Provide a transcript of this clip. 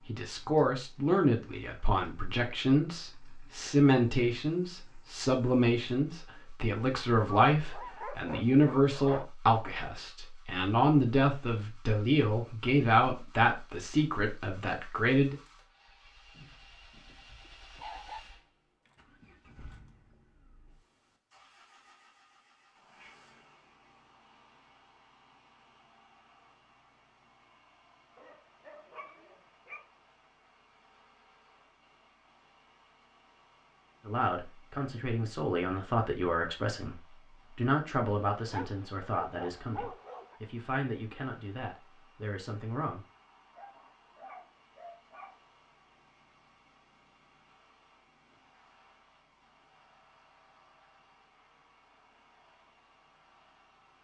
He discoursed learnedly upon projections, cementations, sublimations, the elixir of life, and the universal alkahest, and on the death of Delisle gave out that the secret of that great aloud, concentrating solely on the thought that you are expressing. Do not trouble about the sentence or thought that is coming. If you find that you cannot do that, there is something wrong.